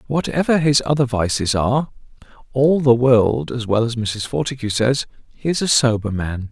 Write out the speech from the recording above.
Whatever his other vices are, all the world, as well as Mrs. Fortescue says, he is a sober man.